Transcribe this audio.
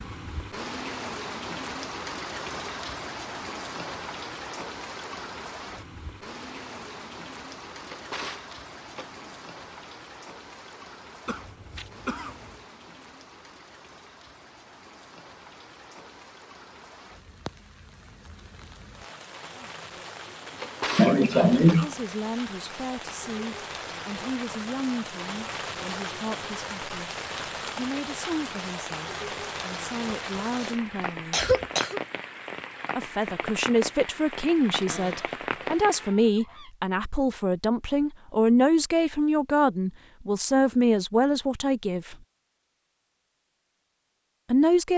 Because his land was fair to see, and he was a young king, and his heart was happy, he made a song for himself, and sang it loud and merrily. "A feather cushion is fit for a king," she said, "and as for me, an apple for a dumpling or a nosegay from your garden will serve me as well as what I give." A nosegay